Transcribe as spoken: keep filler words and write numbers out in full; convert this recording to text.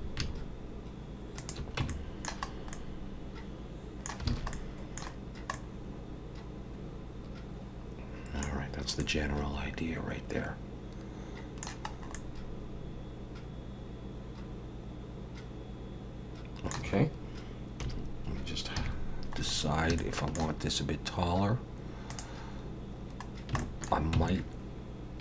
All right, that's the general idea right there. Okay, let me just decide if I want this a bit taller. I might